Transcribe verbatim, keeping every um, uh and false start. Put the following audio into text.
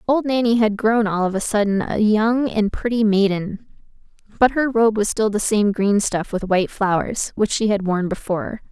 Old Nanny had grown all of a sudden a young and pretty maiden, but her robe was still the same green stuff with white flowers, which she had worn before.